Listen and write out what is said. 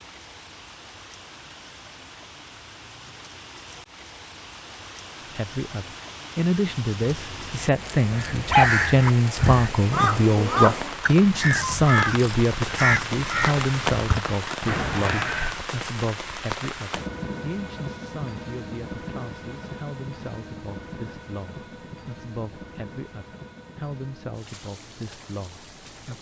In addition to this, he set things which had the genuine sparkle of the old rock. The ancient society of the upper classes held themselves above brute life, as above every other. The ancient society of the upper classes held themselves above this law, as above every other. Held themselves above this law, as